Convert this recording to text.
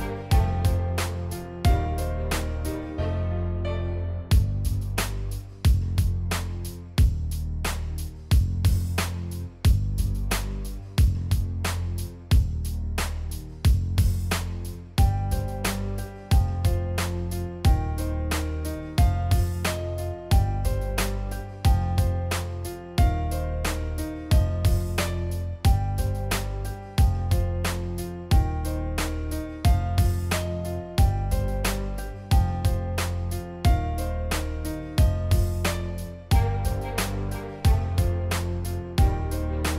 (no speech)